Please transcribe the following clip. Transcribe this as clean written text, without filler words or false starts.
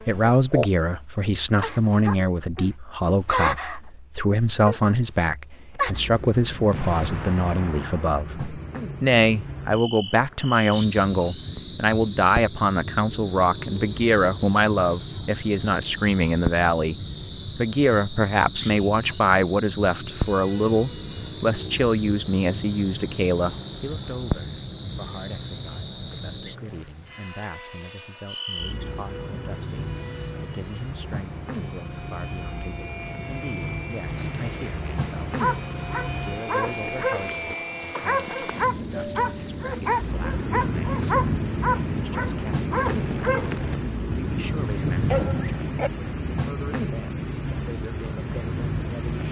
It roused Bagheera, for he snuffed the morning air with a deep, hollow cough, threw himself on his back, and struck with his forepaws at the nodding leaf above. "Nay, I will go back to my own jungle, and I will die upon the Council Rock, and Bagheera, whom I love, if he is not screaming in the valley. Bagheera, perhaps, may watch by what is left for a little, lest Chil use me as he used Akela." He looked over, for hard exercise, the best of good eating, and baths whenever he felt in the least hot or dusty, had given him strength and growth far beyond his age. "Indeed, yes, I hear," he felt. Bagheera rolled over heart and curled up, the dust on his ragged black legs. He was just casting off the coat. Surely the master would return. Murderous band, the favorite word of government and revolution.